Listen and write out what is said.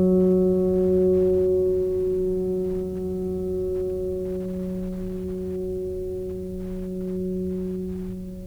(no speech)